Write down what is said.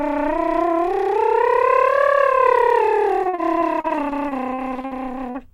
(no speech)